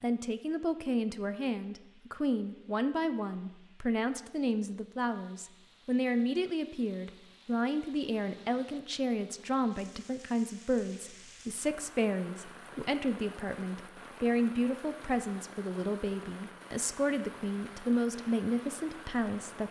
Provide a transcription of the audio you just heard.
Then taking the bouquet into her hand, the queen, one by one, pronounced the names of the flowers, when they immediately appeared, flying through the air in elegant chariots drawn by different kinds of birds, the 6 fairies, who entered the apartment, bearing beautiful presents for the little baby, escorted the queen to the most magnificent palace that